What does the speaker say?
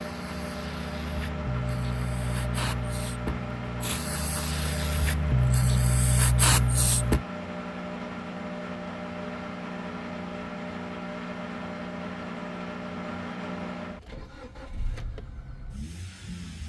(no speech)